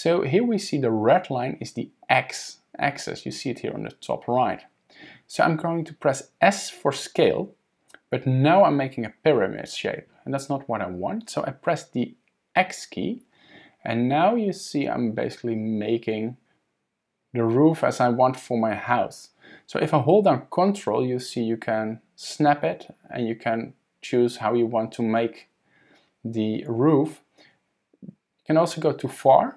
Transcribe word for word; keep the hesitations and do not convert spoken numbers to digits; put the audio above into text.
So here we see the red line is the x-axis. You see it here on the top right. So I'm going to press S for scale, but now I'm making a pyramid shape, and that's not what I want. So I press the X key, and now you see I'm basically making the roof as I want for my house. So if I hold down Control, you see you can snap it, and you can choose how you want to make the roof. You can also go too far,